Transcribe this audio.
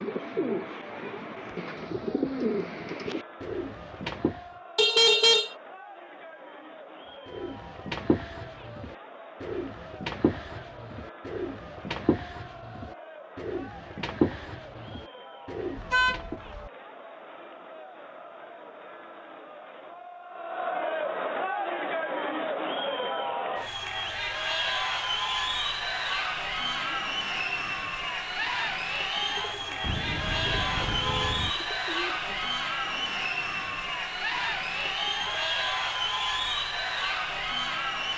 (no speech)